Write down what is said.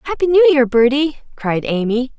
Happy New Year, Birdie, cried Amy.